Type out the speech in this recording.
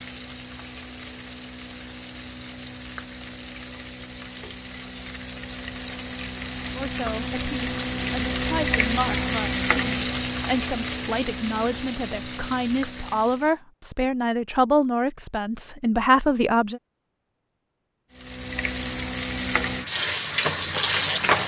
Also, a surprising mark of our esteem, and some slight acknowledgement of their kindness to Oliver, spared neither trouble nor expense in behalf of the object.